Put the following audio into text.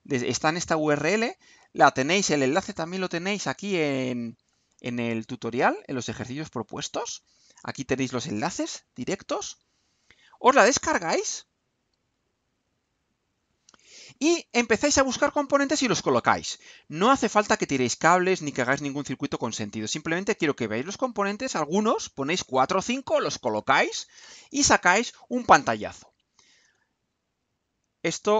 está en esta URL, la tenéis, el enlace también lo tenéis aquí en el tutorial, en los ejercicios propuestos. Aquí tenéis los enlaces directos. Os la descargáis y empezáis a buscar componentes y los colocáis. No hace falta que tiréis cables ni que hagáis ningún circuito con sentido. Simplemente quiero que veáis los componentes, algunos, ponéis 4 o 5, los colocáis y sacáis un pantallazo. Esto